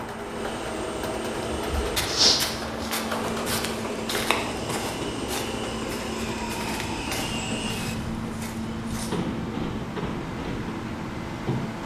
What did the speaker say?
(no speech)